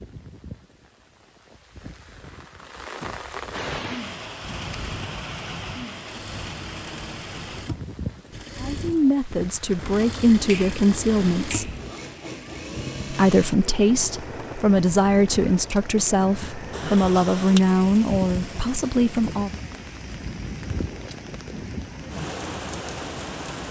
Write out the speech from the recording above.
Devising methods to break into their concealments, either from taste, from a desire to instruct herself, from a love of renown, or possibly from all.